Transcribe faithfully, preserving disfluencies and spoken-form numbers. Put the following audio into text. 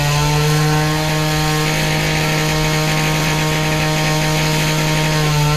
(no speech)